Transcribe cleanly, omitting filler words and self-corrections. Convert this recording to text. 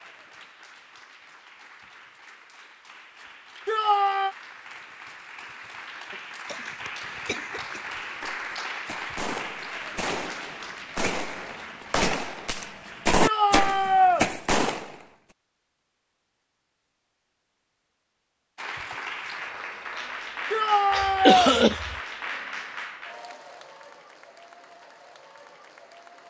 (no speech)